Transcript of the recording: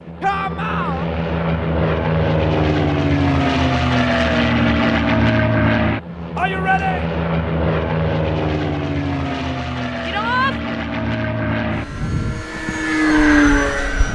Come on! Are you ready?